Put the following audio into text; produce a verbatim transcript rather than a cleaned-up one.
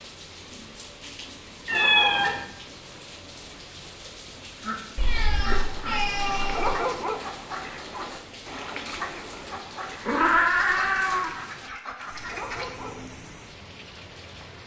(no speech)